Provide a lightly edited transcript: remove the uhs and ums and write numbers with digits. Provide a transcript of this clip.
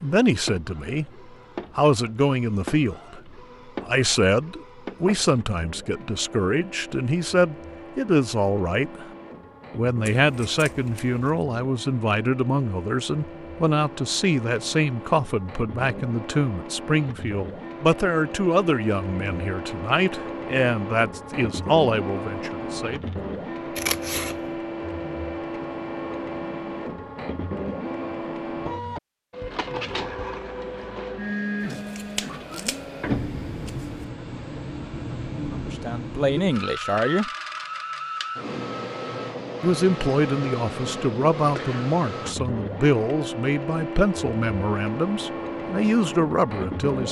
Then he said to me, "How's it going in the field?" I said, "We sometimes get discouraged," and he said, "It is all right." When they had the second funeral, I was invited, among others, and went out to see that same coffin put back in the tomb at Springfield. But there are 2 other young men here tonight, and that is all I will venture to say. Understand plain English, are you? He was employed in the office to rub out the marks on the bills made by pencil memorandums. I used a rubber until his